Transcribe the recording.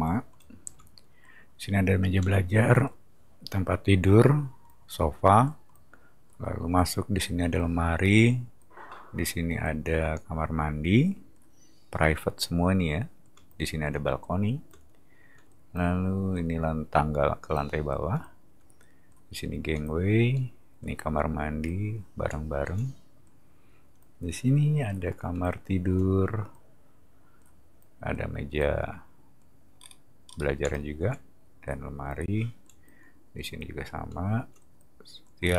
Sini ada meja belajar, tempat tidur, sofa. Lalu masuk, di sini ada lemari, di sini ada kamar mandi, private semua nih ya. Di sini ada balkoni. Lalu ini tangga ke lantai bawah. Di sini gangway, ini kamar mandi bareng-bareng. Di sini ada kamar tidur, ada meja belajarnya juga dan lemari. Di sini juga sama.